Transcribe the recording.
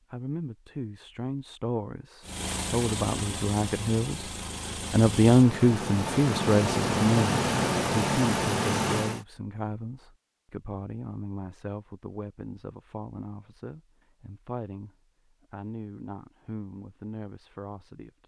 I remember 2 strange stories told about these ragged hills, and of the uncouth and fierce races of men who came to their graves and caverns. Good party, arming myself with the weapons of a fallen officer, and fighting I knew not whom with the nervous ferocity of